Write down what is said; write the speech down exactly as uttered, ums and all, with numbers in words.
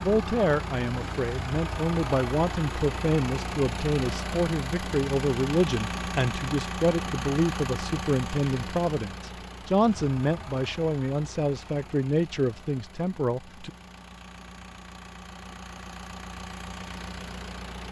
Voltaire, I am afraid, meant only by wanton profaneness to obtain a sportive victory over religion and to discredit the belief of a superintending providence. Johnson meant by showing the unsatisfactory nature of things temporal to